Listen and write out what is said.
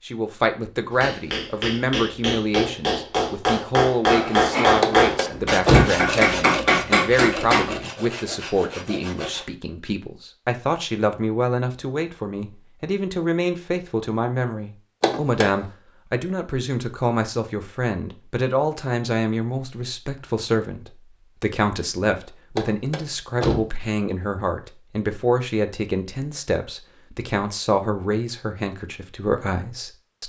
She will fight with the gravity of remembered humiliations, with the whole awakened Slav race at the back of Grand Chechnya, and very probably with the support of the English-speaking peoples. I thought she loved me well enough to wait for me, and even to remain faithful to my memory. Oh, madame, I do not presume to call myself your friend, but at all times I am your most respectful servant." The Countess left with an indescribable pang in her heart, and before she had taken 10 steps, the Count saw her raise her handkerchief to her eyes.